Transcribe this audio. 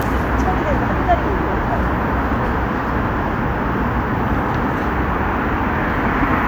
(no speech)